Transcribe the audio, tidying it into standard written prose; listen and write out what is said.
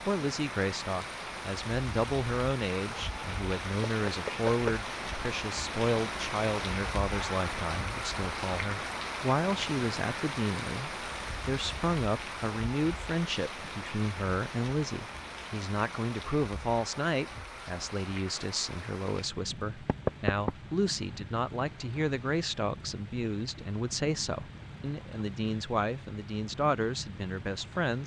Poor Lizzie Greystock, as men double her own age, and who had known her as a forward, capricious, spoiled child in her father's lifetime, would still call her. While she was at the deanery, there sprung up a renewed friendship between her and Lizzie. "He's not going to prove a false knight?" asked Lady Eustace in her lowest whisper. Now, Lucy did not like to hear the Greystocks abused, and would say so. And the dean's wife and the dean's daughters had been her best friends,